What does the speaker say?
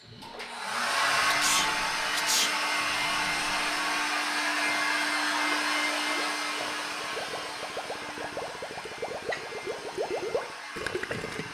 (no speech)